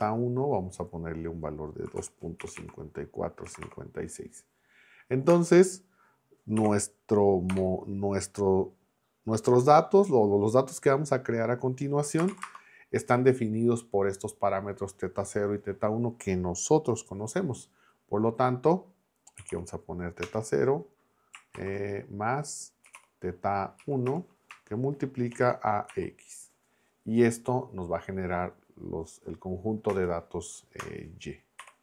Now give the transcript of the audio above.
hasta 1, vamos a ponerle un valor de 2.5456. Entonces, nuestros datos, los datos que vamos a crear a continuación, están definidos por estos parámetros θ0 y θ1 que nosotros conocemos. Por lo tanto, aquí vamos a poner θ0 más θ1 que multiplica a x. Y esto nos va a generar el conjunto de datos y.